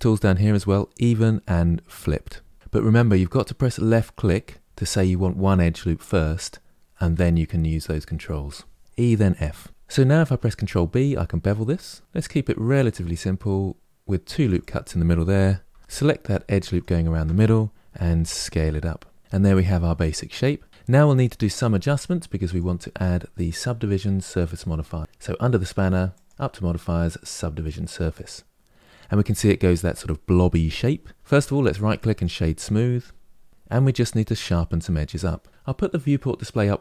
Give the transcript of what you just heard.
tools down here as well, even and flipped. But remember, you've got to press left click to say you want one edge loop first, and then you can use those controls. E then F. So now if I press Control B, I can bevel this. Let's keep it relatively simple with 2 loop cuts in the middle there. Select that edge loop going around the middle and scale it up. And there we have our basic shape. Now we'll need to do some adjustments because we want to add the subdivision surface modifier. So under the spanner, up to modifiers, subdivision surface. And we can see it goes that sort of blobby shape. First of all, let's right click and shade smooth. And we just need to sharpen some edges up. I'll put the viewport display up